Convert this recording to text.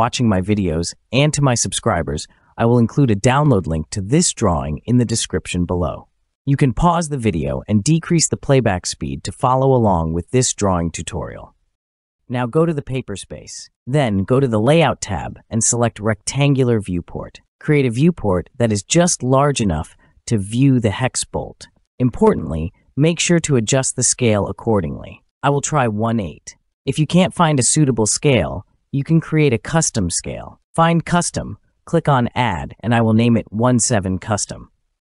watching my videos, and to my subscribers, I will include a download link to this drawing in the description below. You can pause the video and decrease the playback speed to follow along with this drawing tutorial. Now go to the paper space. Then go to the Layout tab and select Rectangular Viewport. Create a viewport that is just large enough to view the hex bolt. Importantly, make sure to adjust the scale accordingly. I will try 1/8. If you can't find a suitable scale, you can create a custom scale. Find Custom, click on Add, and I will name it 17 Custom.